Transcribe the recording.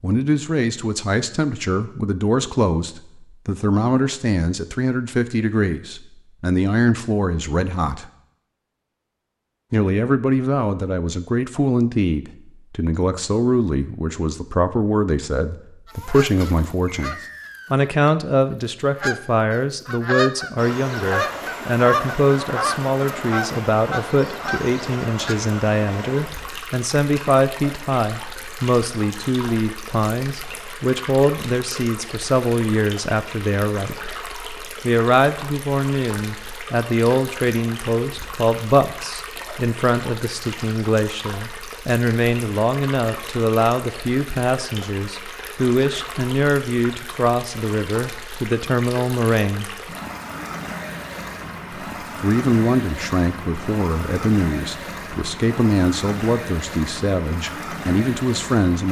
When it is raised to its highest temperature with the doors closed, the thermometer stands at 350 degrees, and the iron floor is red hot. Nearly everybody vowed that I was a great fool indeed, to neglect so rudely, which was the proper word they said, the pushing of my fortunes. On account of destructive fires, the woods are younger, and are composed of smaller trees about a foot to 18 inches in diameter, and 75 feet high, mostly 2-leaved pines, which hold their seeds for several years after they are ripe. We arrived before noon at the old trading post called Buck's, in front of the Stickeen Glacier, and remained long enough to allow the few passengers who wished a nearer view to cross the river to the terminal moraine. For even London shrank with horror at the news. To escape a man so bloodthirsty, savage, and even to his friends